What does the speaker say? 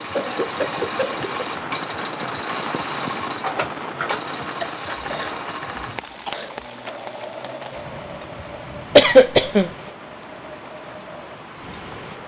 (no speech)